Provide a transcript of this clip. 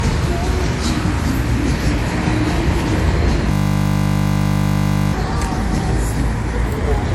(no speech)